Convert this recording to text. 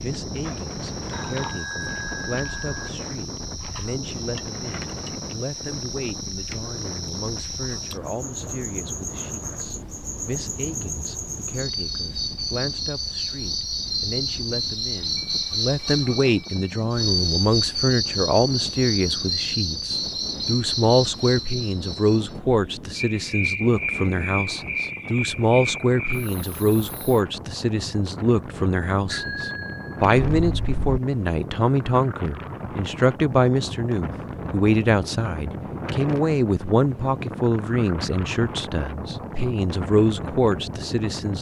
Miss Atkins, the caretaker, glanced up the street, and then she let them in, and left them to wait in the drawing room amongst furniture all mysterious with sheets. Miss Atkins, the caretaker, glanced up the street, and then she let them in, and left them to wait in the drawing room amongst furniture all mysterious with sheets. Through small square panes of rose quartz the citizens looked from their houses. Through small square panes of rose quartz the citizens looked from their houses. 5 minutes before midnight, Tommy Tonker, instructed by Mr. Newt, who waited outside, came away with 1 pocketful of rings and shirt studs. Panes of rose quartz the citizens